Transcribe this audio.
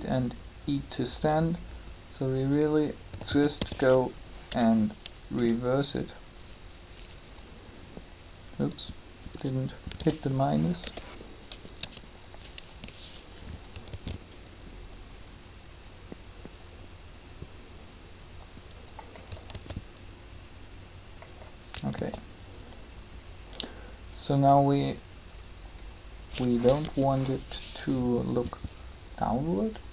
and E to stand. So we really just go and reverse it. Oops, didn't hit the minus. Okay. So now we don't want it to look downward,